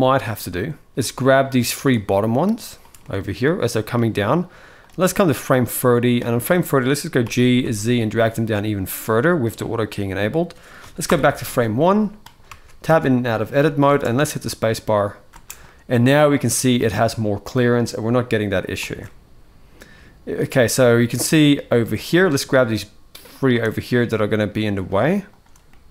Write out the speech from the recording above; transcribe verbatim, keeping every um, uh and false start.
might have to do is grab these three bottom ones over here as they're coming down. Let's come to frame thirty, and on frame thirty, let's just go G, Z, and drag them down even further with the auto keying enabled. Let's go back to frame one, tab in and out of edit mode, and let's hit the space bar. And now we can see it has more clearance and we're not getting that issue. Okay, so you can see over here, let's grab these three over here that are gonna be in the way.